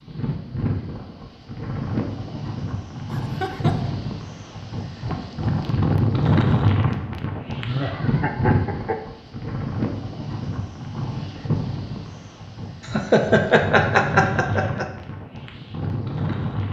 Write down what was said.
(no speech)